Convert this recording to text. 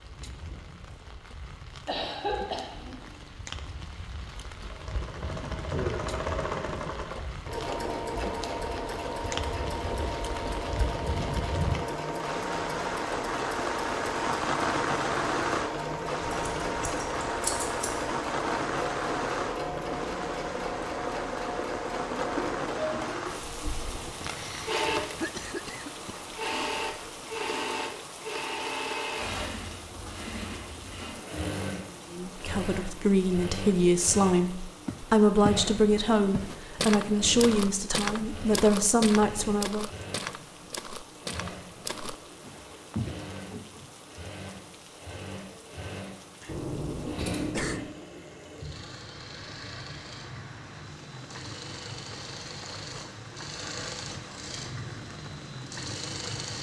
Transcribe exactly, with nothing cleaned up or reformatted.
Covered with green and hideous slime. I'm obliged to bring it home, and I can assure you, Mister Tarling, that there are some nights when I will.